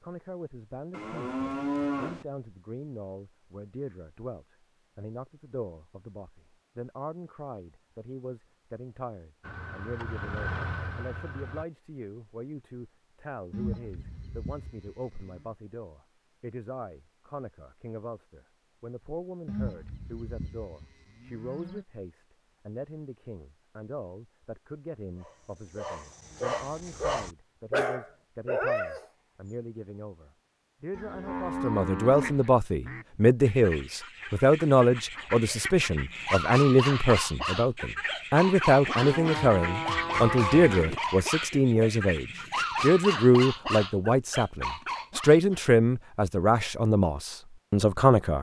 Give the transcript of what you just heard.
Connachar with his bandit went down to the green knoll where Deirdre dwelt, and he knocked at the door of the bothy. Then Arden cried that he was getting tired and nearly giving over, and I should be obliged to you were you to tell who it is that wants me to open my bothy door. It is I, Connachar, King of Ulster. When the poor woman heard who was at the door, she rose with haste and let in the king and all that could get in of his retinue. Then Arden cried that he was getting tired and nearly giving over. Deirdre and her foster mother dwelt in the bothy, mid the hills, without the knowledge or the suspicion of any living person about them, and without anything occurring until Deirdre was 16 years of age. Deirdre grew like the white sapling, straight and trim as the rash on the moss. Of Connachar.